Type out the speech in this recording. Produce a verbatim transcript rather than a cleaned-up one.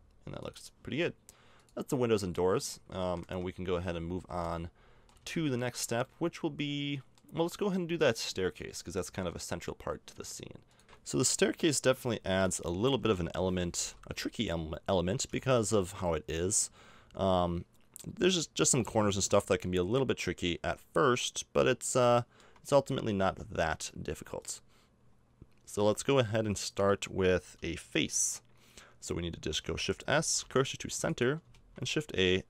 And that looks pretty good. That's the windows and doors. Um, and we can go ahead and move on to the next step, which will be, well, let's go ahead and do that staircase, because that's kind of a central part to the scene. So the staircase definitely adds a little bit of an element, a tricky element, because of how it is. Um, there's just, just some corners and stuff that can be a little bit tricky at first, but it's, uh, it's ultimately not that difficult. So let's go ahead and start with a face. So we need to just go Shift S, cursor to center, and Shift A,